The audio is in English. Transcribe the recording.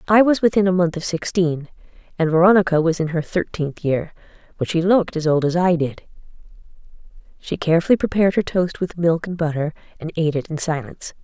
I was within a month of 16, and Veronica was in her 13th year, but she looked as old as I did. She carefully prepared her toast with milk and butter and ate it in silence.